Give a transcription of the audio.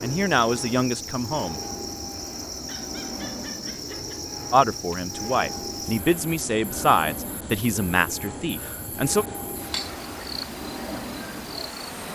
And here now is the youngest come home. Daughter for him to wife, and he bids me say besides that he's a master thief. And so